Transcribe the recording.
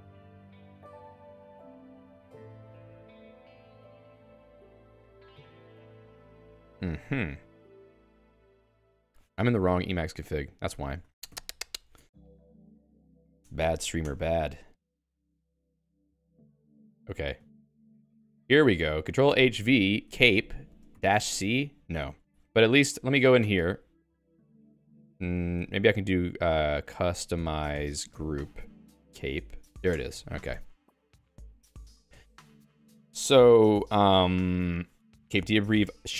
I'm in the wrong Emacs config. That's why. Bad streamer, bad. Okay. Here we go. Control HV, cape, -C. No. But at least, let me go in here. Maybe I can do customize group cape. There it is. Okay. So, cape D abbrev